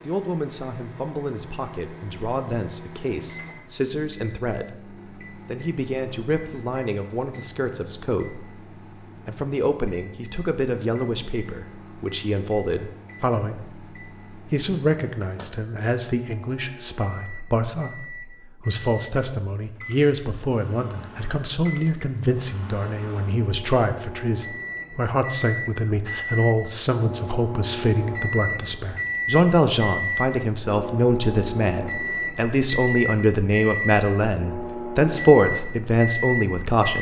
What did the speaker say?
The old woman saw him fumble in his pocket and draw thence a case, scissors, and thread. Then he began to rip the lining of one of the skirts of his coat, and from the opening he took a bit of yellowish paper, which he unfolded. Following, he soon recognized him as the English spy Barsad, whose false testimony years before in London had come so near convincing Darnay when he was tried for treason. My heart sank within me, and all semblance of hope was fading into black despair. Jean Valjean, finding himself known to this man, at least only under the name of Madeleine, thenceforth advanced only with caution.